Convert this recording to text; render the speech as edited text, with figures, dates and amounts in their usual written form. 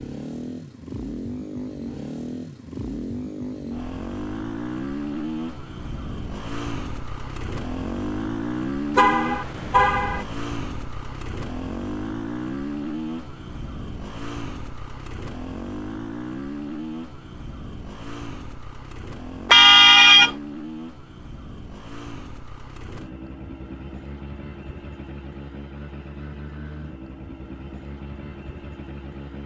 (no speech)